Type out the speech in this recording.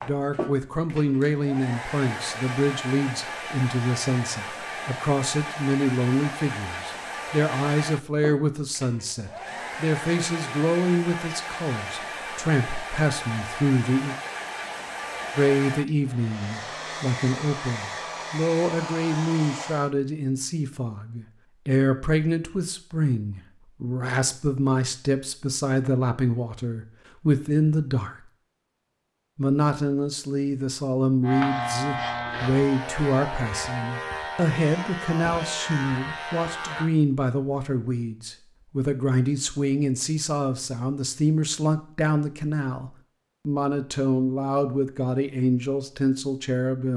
Dark with crumbling railing and planks, the bridge leads into the sunset. Across it, many lonely figures, their eyes aflare with the sunset, their faces glowing with its colors, tramp past me through the gray the evening like an opal, lo, a gray moon shrouded in sea fog, air pregnant with spring, rasp of my steps beside the lapping water, within the dark. Monotonously the solemn reeds waved to our passing. Ahead the canal shimmered, washed green by the water weeds. With a grinding swing and seesaw of sound, the steamer slunk down the canal, monotone, loud with gaudy angels, tinsel cherubim,